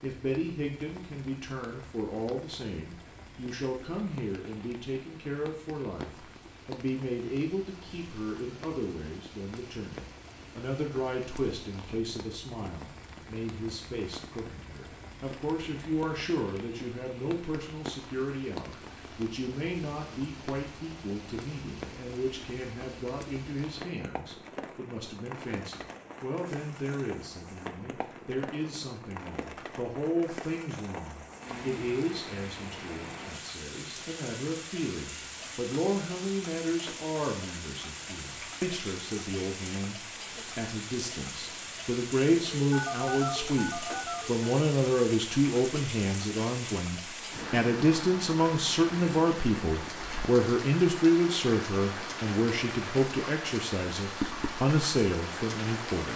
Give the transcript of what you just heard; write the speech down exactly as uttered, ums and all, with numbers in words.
If Betty Higden can be turned for all the same, you shall come here and be taken care of for life, and be made able to keep her in other ways when returning." Another dry twist in place of a smile made his face crookeder. "Of course, if you are sure that you have no personal security out, which you may not be quite equal to meeting, and which can have got into his hands, it must have been fancy." "Well, then, there is," said Manderley. "There is something wrong. The whole thing's wrong. It is, as Mister Wharton says, a matter of feeling. But, Lord, how many matters are matters of feeling?" "Taste her," said the old man, at a distance, with a grave, smooth, outward sweep from one another of his two open hands at arm's length, "at a distance among certain of our people, where her industry would serve her, and where she could hope to exercise it unassailed from any quarter."